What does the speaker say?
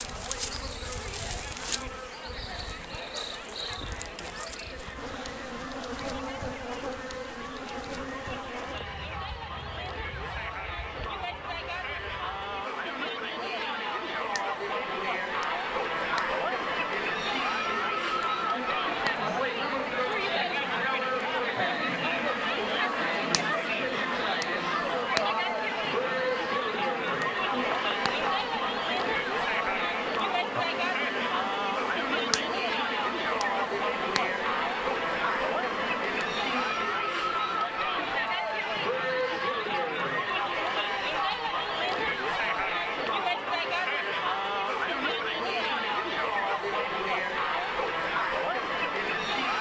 (no speech)